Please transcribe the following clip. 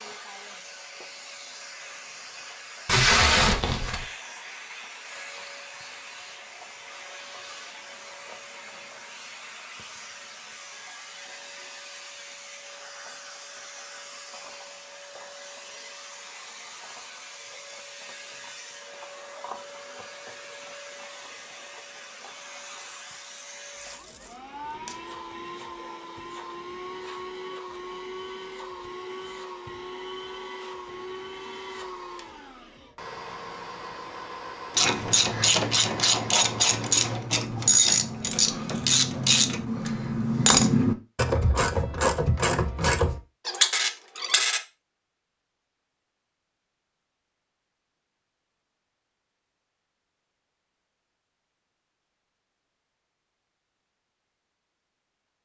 (no speech)